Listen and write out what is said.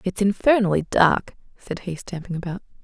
"It's infernally dark," said he, stamping about.